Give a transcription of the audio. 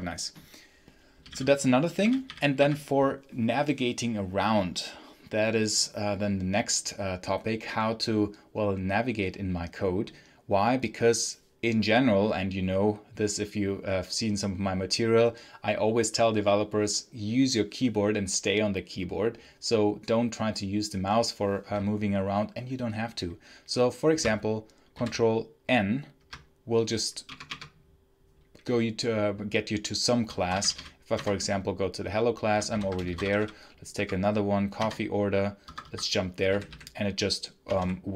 Nice. So that's another thing. And then for navigating around, that is then the next topic, how to, well, navigate in my code. Why? Because in general, and you know this if you have seen some of my material, I always tell developers, use your keyboard and stay on the keyboard. So don't try to use the mouse for moving around, and you don't have to. So for example, Control N will just go you to get you to some class. If I, for example, go to the hello class, I'm already there. Let's take another one, coffee order. Let's jump there, and it just